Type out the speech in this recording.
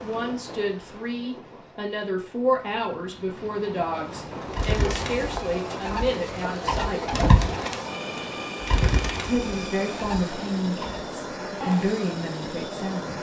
One stood 3, another 4 hours before the dogs, and was scarcely a minute out of sight. Ted was very fond of taming cats and burying them in great ceremony.